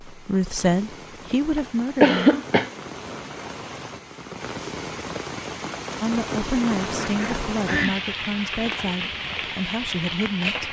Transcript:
Ruth said. "He would have murdered me." On the open knife stained with blood at Margaret Carne's bedside, and how she had hidden it.